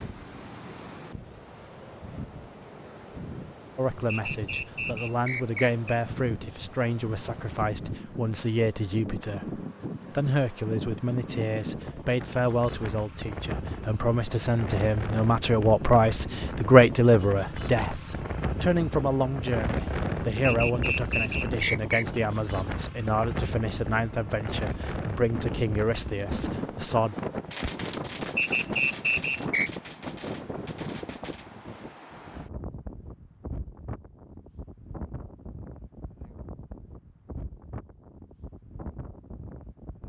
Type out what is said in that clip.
Oracular message that the land would again bear fruit if a stranger was sacrificed once a year to Jupiter. Then Hercules, with many tears, bade farewell to his old teacher and promised to send to him, no matter at what price, the great deliverer, Death. Returning from a long journey, the hero undertook an expedition against the Amazons in order to finish the 9th adventure and bring to King Eurystheus the sword.